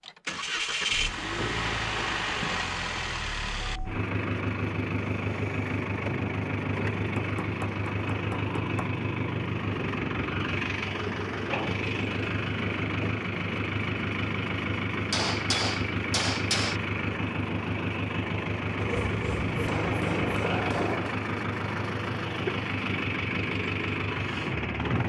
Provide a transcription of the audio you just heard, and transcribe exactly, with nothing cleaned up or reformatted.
(no speech)